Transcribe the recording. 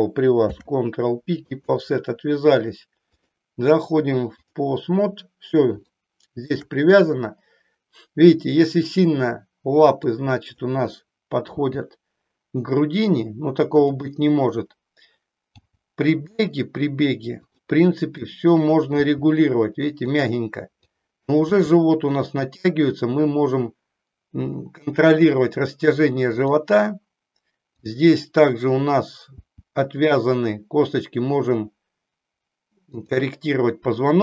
при вас Ctrl-P, типа offset, отвязались. Заходим в post mode, все, здесь привязано. Видите, если сильно лапы, значит, у нас подходят к грудине, но такого быть не может. При беге, в принципе, все можно регулировать, видите, мягенько. Но уже живот у нас натягивается, мы можем контролировать растяжение живота. Здесь также у нас отвязаны косточки, можем корректировать позвонок.